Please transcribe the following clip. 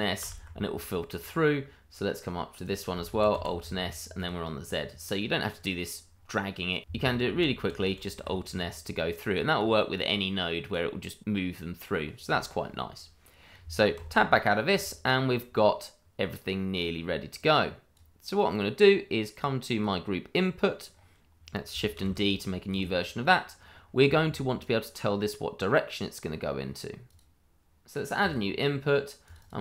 S and it will filter through. So let's come up to this one as well, Alt and S, and then we're on the Z. So you don't have to do this dragging it. You can do it really quickly, just Alt and S to go through, and that will work with any node where it will just move them through. So that's quite nice. So tab back out of this, and we've got everything nearly ready to go. So what I'm going to do is come to my group input. Let's Shift and D to make a new version of that. We're going to want to be able to tell this what direction it's going to go into. So let's add a new input.